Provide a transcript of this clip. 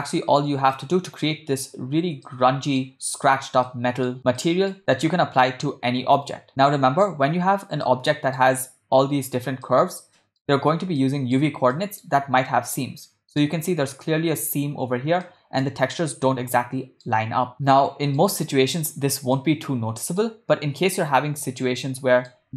actually all you have to do to create this really grungy, scratched up metal material that you can apply to any object. Now remember, when you have an object that has all these different curves, they're going to be using UV coordinates that might have seams. So you can see there's clearly a seam over here and the textures don't exactly line up. Now, in most situations, this won't be too noticeable, but in case you're having situations where